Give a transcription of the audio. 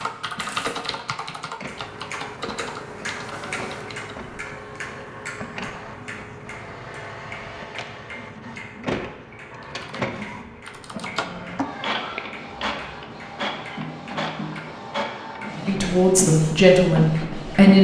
Towards them, gentlemen, and in